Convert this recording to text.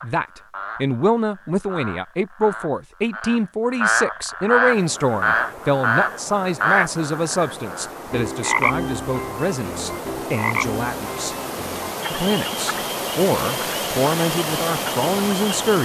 That, in Wilna, Lithuania, April 4th, 1846, in a rainstorm, fell nut-sized masses of a substance that is described as both resinous and gelatinous. Planets, or tormented with our crawlings and scurries,